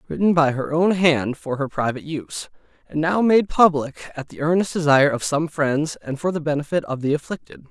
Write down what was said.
written by her own hand for her private use, and now made public at the earnest desire of some friends and for the benefit of the afflicted.